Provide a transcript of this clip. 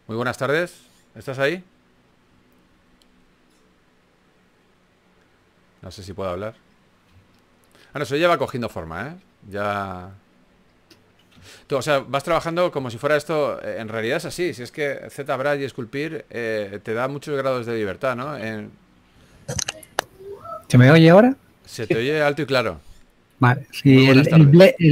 Muy buenas tardes. ¿Estás ahí? No sé si puedo hablar. Bueno, eso ya va cogiendo forma, ¿eh? Ya... Tú, o sea, vas trabajando como si fuera esto... En realidad es así. Si es que ZBrush y Sculpir te da muchos grados de libertad, ¿no? ¿Se me oye ahora? Se te oye alto y claro. Vale. Sí, el